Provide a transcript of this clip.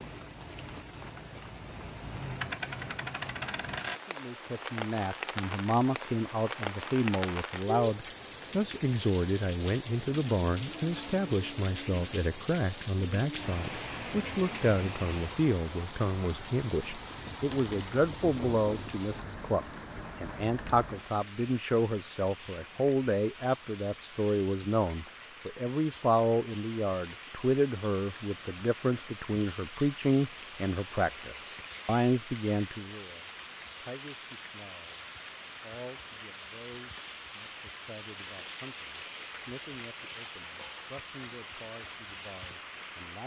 Captain napped when her mama came out of the haymow with a loud, thus exhorted, I went into the barn and established myself at a crack on the backside, which looked out upon the field where Tom was ambushed. It was a dreadful blow to Mrs. Cluck, and Aunt Cockletop didn't show herself for a whole day after that story was known, for every fowl in the yard twitted her with the difference between her preaching and her practice. Lions began to roar, tigers to snarl, all to get very much excited about hunting, sniffing at the opening, thrusting their paws through the bars, and